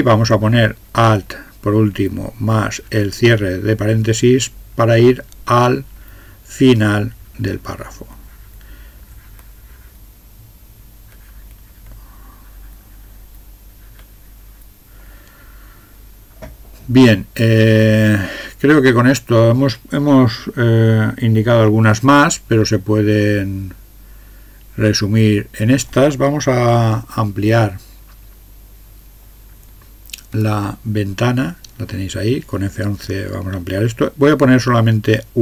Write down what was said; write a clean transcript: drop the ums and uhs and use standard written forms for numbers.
Vamos a poner Alt por último más el cierre de paréntesis para ir al final del párrafo. Bien, creo que con esto hemos indicado algunas más, pero se pueden resumir en estas. Vamos a ampliar la ventana, la tenéis ahí, con F11 vamos a ampliar esto. Voy a poner solamente